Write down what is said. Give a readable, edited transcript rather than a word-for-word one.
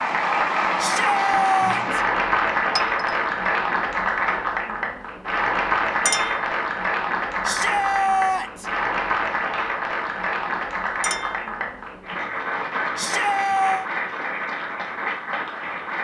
(no speech)